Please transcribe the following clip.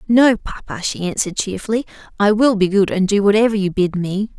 "No, Papa," she answered cheerfully. "I will be good and do whatever you bid me."